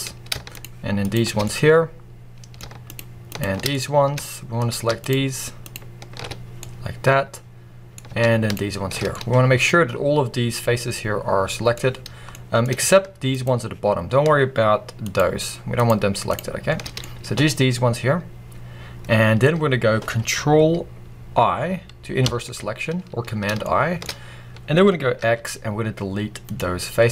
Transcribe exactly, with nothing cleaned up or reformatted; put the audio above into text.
and then these ones here, and these ones, we want to select these like that, and then these ones here. We want to make sure that all of these faces here are selected, um, except these ones at the bottom. Don't worry about those. We don't want them selected, okay? So these these ones here, and then we're going to go Control I to inverse the selection, or Command I, and then we're going to go X, and we're going to delete those faces.